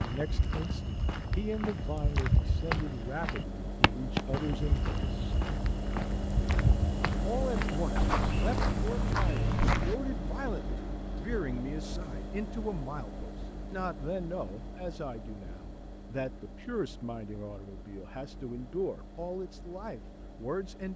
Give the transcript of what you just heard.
Next instant he and the Violet descended rapidly through each other's embrace. All at once left four tires exploded violently, veering me aside into a milepost, not then know, as I do now, that the purest minded automobile has to endure all its life words and